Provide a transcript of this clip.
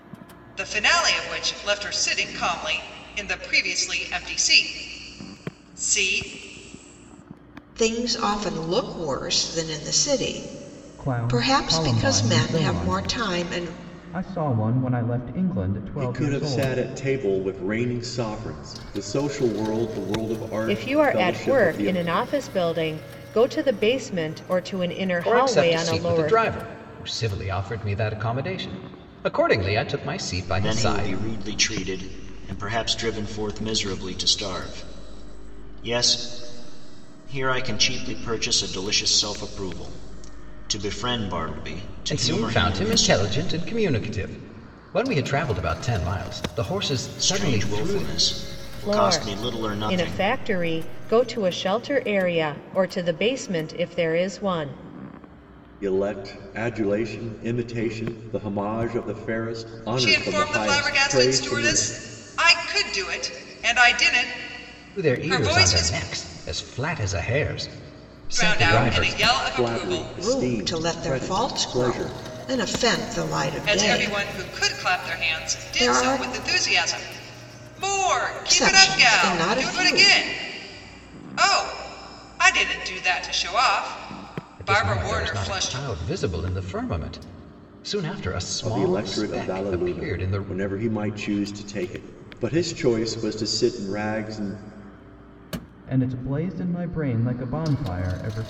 the finale of which left her sitting calmly in the previously empty seat. See? Things often look worse than in the city. Clown, perhaps because men have more time and... I saw one when I left England at 12 years old. He could have sat at table with reigning sovereigns, the social world, the world of art... If you are at work in an office building, go to the basement or to an inner hallway on a lower... with the driver, who civilly offered me that accommodation. Accordingly, I took my seat by his side. Then he will be rudely treated, and perhaps driven forth miserably to starve. Yes, here I can cheaply purchase a delicious self-approval. To befriend Bartleby, to and soon found him intelligent and communicative. When we had traveled about 10 miles, the horses suddenly willfulness will cost me little or nothing. In a factory, go to a shelter area, or to the basement if there is one. Elect, adulation, imitation, the homage of the fairest, honor from the highest. She informed the flabbergasted stewardess, I could do it, and I didn't. With their ears on their necks, as flat as a hare's. Found out in a yell of approval. Rude to let their faults grow and offend the light of day. As everyone who could clap their hands did so with enthusiasm. More! Keep it up, gal! Do it again! Oh! I didn't do that to show off. Barbara Warner flushed. There was not a cloud visible in the firmament. Soon after, a small speck appeared in the... whenever he might choose to take it. But his choice was to sit in rags and it blazed in my brain like a bonfire ever